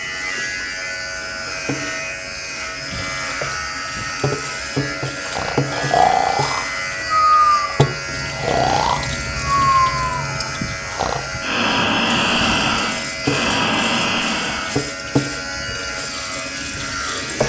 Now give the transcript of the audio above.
(no speech)